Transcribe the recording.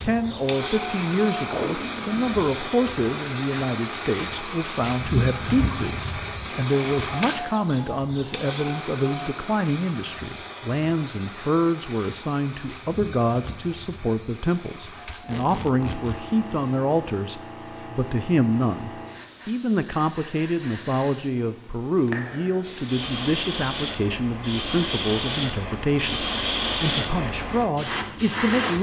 10 or 15 years ago, the number of horses in the United States was found to have decreased, and there was much comment on this evidence of a declining industry. Lambs and herds were assigned to other gods to support their temples, and offerings were heaped on their altars, but to him none. Even the complicated mythology of Peru yields to the judicious application of these principles of interpretation. And to punish fraud is to make